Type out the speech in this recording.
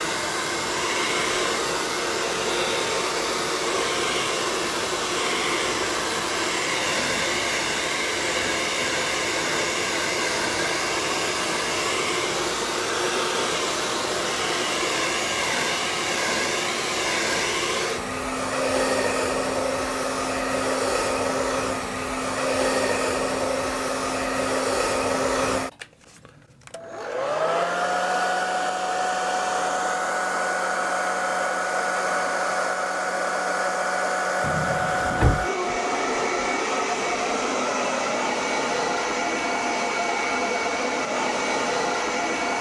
(no speech)